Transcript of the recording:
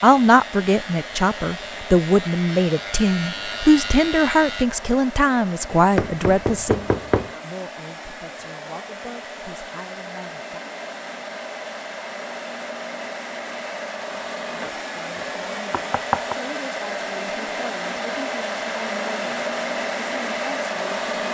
I'll not forget Nick Chopper, the woodman made of tin, whose tender heart thinks killing time is quite a dreadful sin. Nor old Professor Wogglebug, who's highly mad at that. So it is also with your fellows, with these masterful warriors. The same also with the